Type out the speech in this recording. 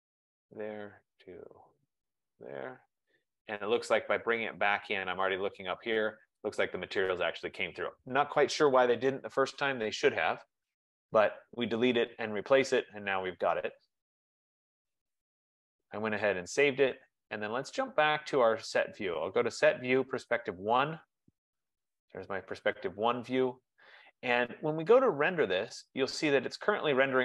there to there. And it looks like by bringing it back in, I'm already looking up here, looks like the materials actually came through. Not quite sure why they didn't the first time. They should have, but we delete it and replace it, and now we've got it. I went ahead and saved it, and then let's jump back to our set view. I'll go to set view, perspective 1. There's my perspective 1 view. And when we go to render this, you'll see that it's currently rendering